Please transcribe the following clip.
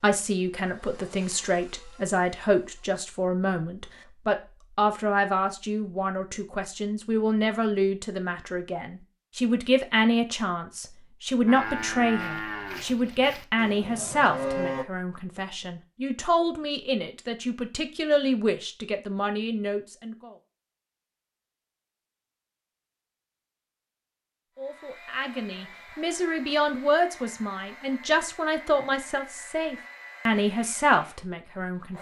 I see you cannot put the thing straight, as I had hoped just for a moment, but after I have asked you 1 or 2 questions, we will never allude to the matter again. She would give Annie a chance. She would not betray her. She would get Annie herself to make her own confession. You told me in it that you particularly wished to get the money, notes, and gold. Awful agony, misery beyond words was mine, and just when I thought myself safe, Annie herself to make her own confession.